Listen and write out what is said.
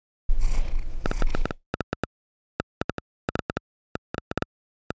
(no speech)